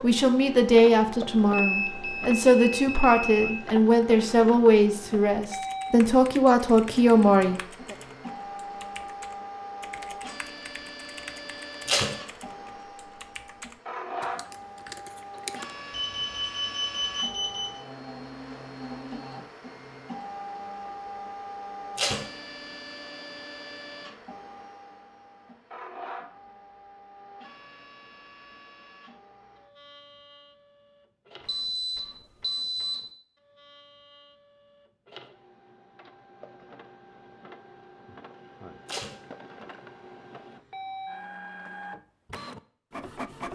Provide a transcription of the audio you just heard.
We shall meet the day after tomorrow. And so the two parted and went their several ways to rest. Then Tokiwa told Kiyomori,